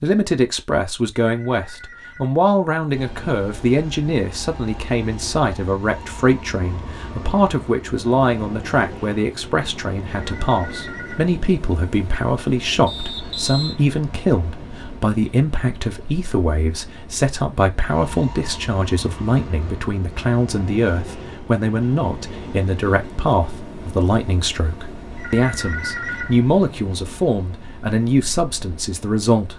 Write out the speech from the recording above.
The Limited Express was going west, and while rounding a curve, the engineer suddenly came in sight of a wrecked freight train, a part of which was lying on the track where the express train had to pass. Many people have been powerfully shocked, some even killed, by the impact of ether waves set up by powerful discharges of lightning between the clouds and the Earth when they were not in the direct path of the lightning stroke. The atoms, new molecules are formed, and a new substance is the result.